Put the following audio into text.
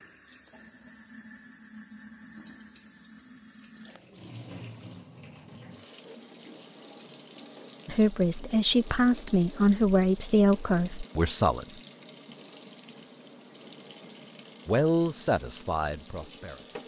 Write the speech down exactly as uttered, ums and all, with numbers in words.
her breast as she passed me on her way to the alcove. We're solid. Well satisfied prosperity.